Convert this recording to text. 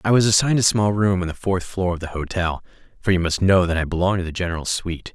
I was assigned a small room on the 4th floor of the hotel, for you must know that I belong to the general suite.